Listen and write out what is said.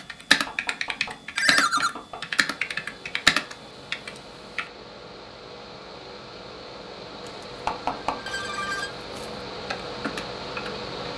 (no speech)